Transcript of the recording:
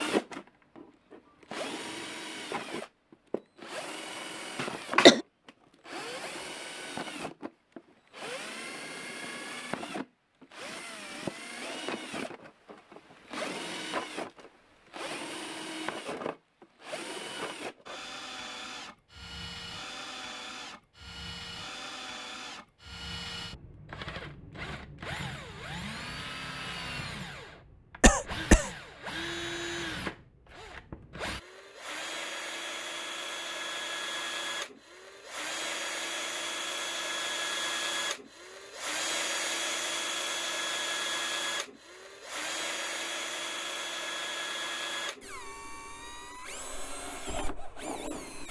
(no speech)